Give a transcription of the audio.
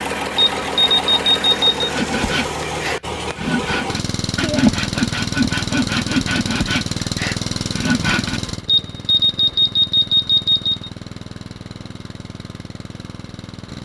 (no speech)